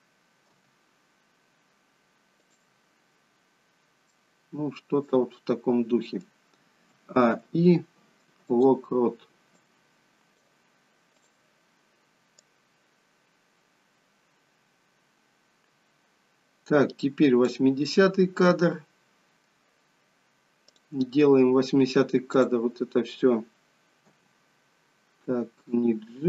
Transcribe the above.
Ну, что-то вот в таком духе. И logrot. Так, теперь 80-й кадр. Делаем 80-й кадр. Вот это все. Так, не